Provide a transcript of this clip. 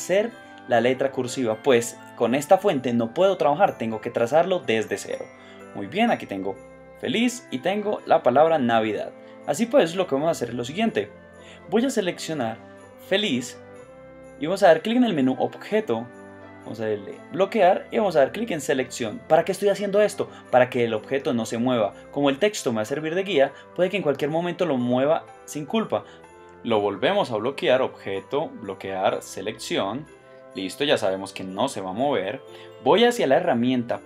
ser la letra cursiva, pues con esta fuente no puedo trabajar, tengo que trazarlo desde cero. Muy bien, aquí tengo feliz y tengo la palabra Navidad. Así pues, lo que vamos a hacer es lo siguiente. Voy a seleccionar feliz y vamos a dar clic en el menú objeto. Vamos a darle bloquear y vamos a dar clic en selección. ¿Para qué estoy haciendo esto? Para que el objeto no se mueva. Como el texto me va a servir de guía, puede que en cualquier momento lo mueva sin culpa. Lo volvemos a bloquear, objeto, bloquear, selección. Listo, ya sabemos que no se va a mover. Voy hacia la herramienta